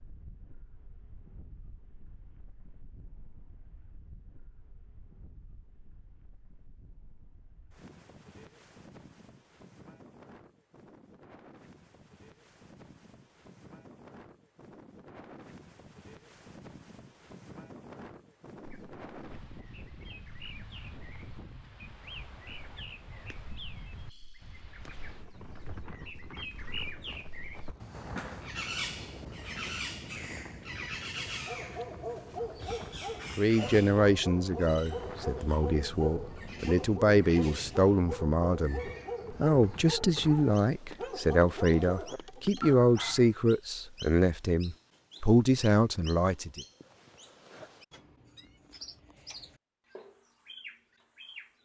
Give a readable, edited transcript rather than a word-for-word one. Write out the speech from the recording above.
"3 generations ago," said the Mouldiestwarp, "the little baby was stolen from Arden." "Oh, just as you like," said Elfrida. "Keep your old secrets," and left him, pulled it out and lighted it.